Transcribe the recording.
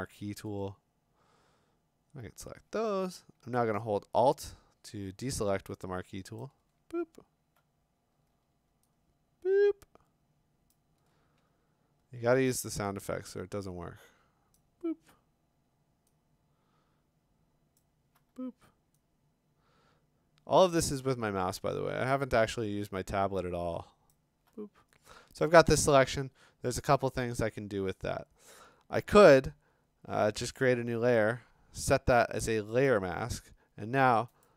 marquee tool. I can select those. I'm now going to hold Alt to deselect with the marquee tool. Boop. Boop. You got to use the sound effects or it doesn't work. Boop. Boop. All of this is with my mouse, by the way. I haven't actually used my tablet at all. Boop. So I've got this selection. There's a couple things I can do with that. I could just create a new layer, set that as a layer mask, and now